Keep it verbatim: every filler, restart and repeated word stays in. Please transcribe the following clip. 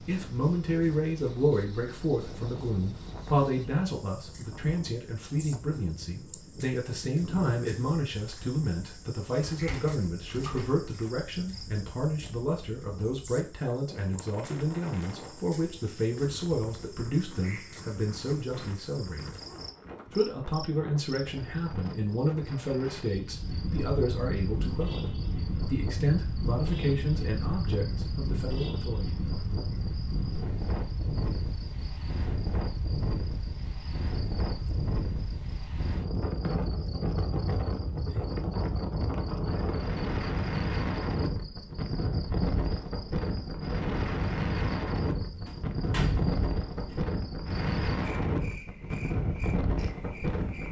If momentary rays of glory break forth from the gloom, while they dazzle us with a transient and fleeting brilliancy, they at the same time admonish us to lament that the vices of government should pervert the direction and tarnish the lustre of those bright talents and exalted endowments for which the favored soils that produced them have been so justly celebrated. Should a popular insurrection happen in one of the Confederate States, the others are able to quell it. The extent, modifications, and objects of the federal authority.